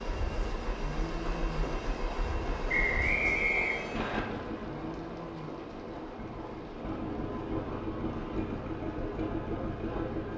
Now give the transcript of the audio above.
(no speech)